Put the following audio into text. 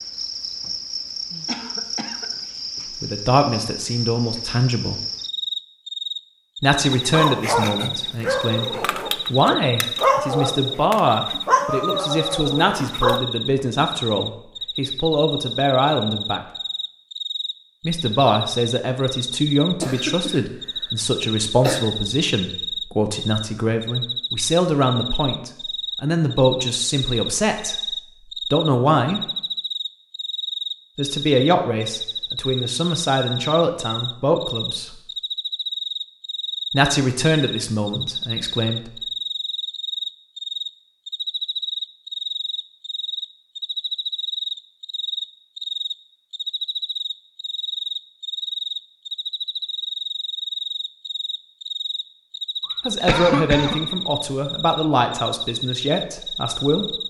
with a darkness that seemed almost tangible. Natty returned at this moment and exclaimed, "Why? It is Mr. Barr, but it looks as if 'twas Natty's pull did the business after all. He's pulled over to Bear Island and back. Mr. Barr says that Everett is too young to be trusted in such a responsible position," quoted Natty gravely. "We sailed around the point, and then the boat just simply upset. Don't know why. There's to be a yacht race between the Summerside and Charlottetown boat clubs." Natty returned at this moment and exclaimed, "Has Everett heard anything from Ottawa about the lighthouse business yet?" asked Will.